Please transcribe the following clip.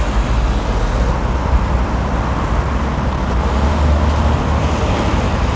(no speech)